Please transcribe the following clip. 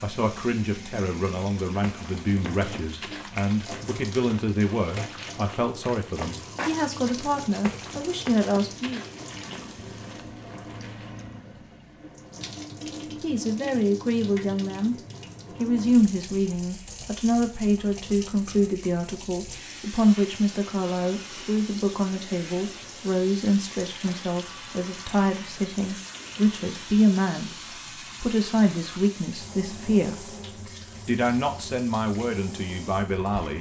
I saw a cringe of terror run along the rank of the doomed wretches, and, wicked villains as they were, I felt sorry for them. He has got a partner. I wish he had asked you. He is a very agreeable young man. He resumed his reading, but another page or two concluded the article, upon which Mr. Carlyle threw the book on the table, rose and stretched himself as if tired of sitting. Richard, be a man. Put aside this weakness, this fear. Did I not send my word unto you by Bilali,